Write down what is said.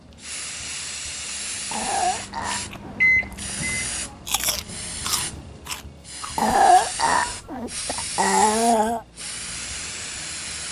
(no speech)